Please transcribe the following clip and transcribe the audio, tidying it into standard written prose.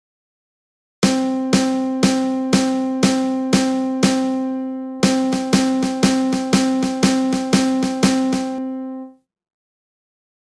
(no speech)